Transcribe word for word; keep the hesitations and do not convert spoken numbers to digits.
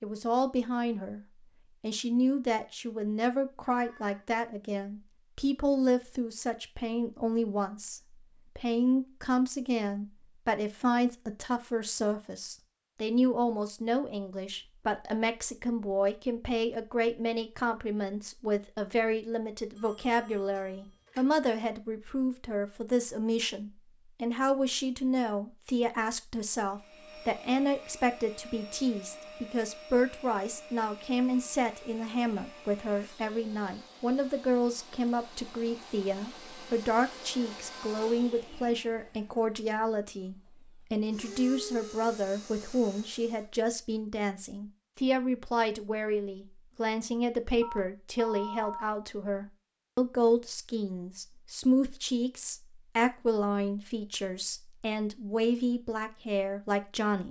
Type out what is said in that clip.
It was all behind her, and she knew that she would never cry like that again. People live through such pain only once. Pain comes again, but it finds a tougher surface. They knew almost no English, but a Mexican boy can pay a great many compliments with a very limited vocabulary. Her mother had reproved her for this omission, and how was she to know, Thea asked herself, that Anna expected to be teased because Bert Rice now came and sat in the hammock with her every night. One of the girls came up to greet Thea, her dark cheeks glowing with pleasure and cordiality, and introduced her brother with whom she had just been dancing. Thea replied wearily, glancing at the paper Tillie held out to her. Gold skeins, smooth cheeks, aquiline features, and wavy black hair like Johnny.